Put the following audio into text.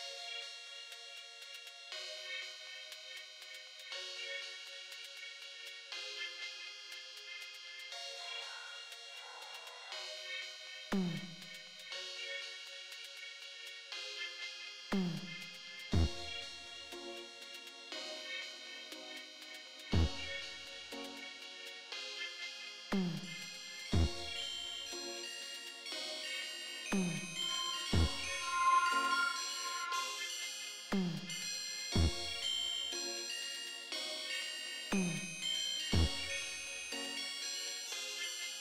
(no speech)